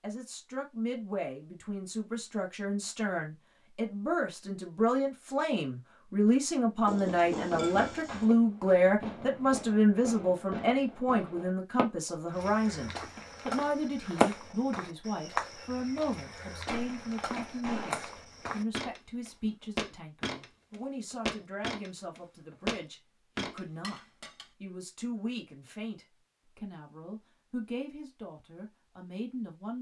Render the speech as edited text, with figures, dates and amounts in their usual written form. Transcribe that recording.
As it struck midway between superstructure and stern, it burst into brilliant flame, releasing upon the night an electric blue glare that must have been visible from any point within the compass of the horizon. But neither did he, nor did his wife, for a moment abstain from attacking the guest in respect to his speeches at Tanqueray. But when he sought to drag himself up to the bridge, he could not. He was too weak and faint. Canaveral, who gave his daughter, a maiden of 1